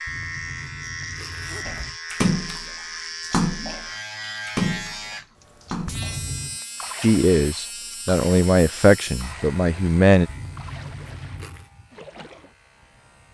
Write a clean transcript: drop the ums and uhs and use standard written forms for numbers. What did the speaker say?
He is not only my affection, but my humanity.